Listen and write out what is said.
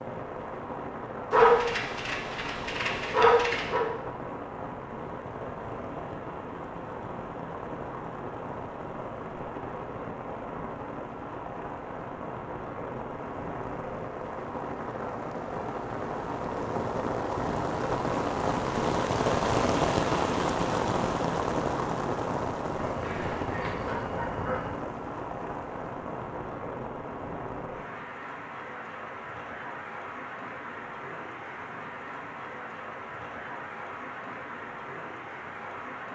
(no speech)